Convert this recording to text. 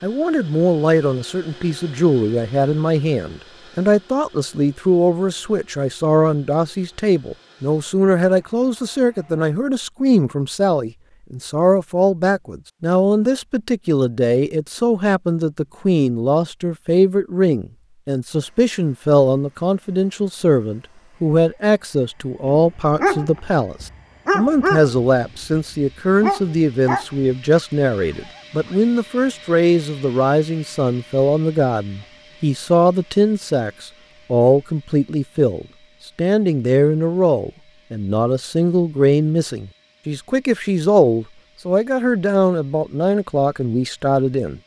I wanted more light on a certain piece of jewelry I had in my hand, and I thoughtlessly threw over a switch I saw on Darcy's table. No sooner had I closed the circuit than I heard a scream from Sally, and saw her fall backwards. Now on this particular day it so happened that the Queen lost her favorite ring, and suspicion fell on the confidential servant who had access to all parts of the palace. A month has elapsed since the occurrence of the events we have just narrated, but when the first rays of the rising sun fell on the garden, he saw the tin sacks all completely filled, standing there in a row, and not a single grain missing. She's quick if she's old, so I got her down about 9 o'clock and we started in.